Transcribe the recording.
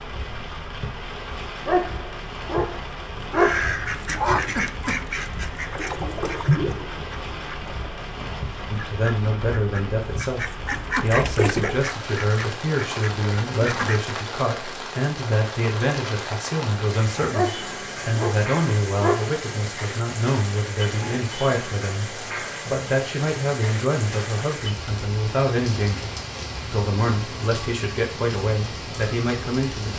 That no better than death itself. He also suggested to her the fear she would be in lest they should be caught, and that the advantage of concealment was uncertain, and that only while the wickedness was not known would there be any quiet for them, but that she might have the enjoyment of her husband's company without any danger, till the morning, lest he should get quite away, that he might come into the